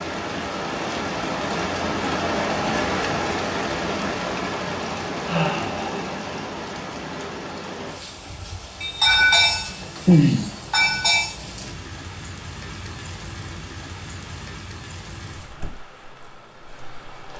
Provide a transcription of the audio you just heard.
(no speech)